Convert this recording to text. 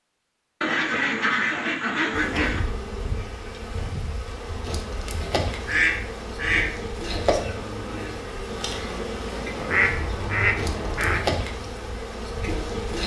(no speech)